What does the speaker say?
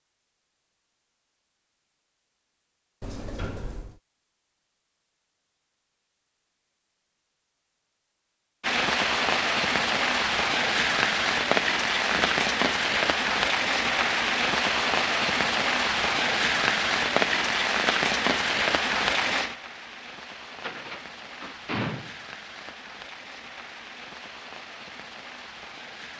(no speech)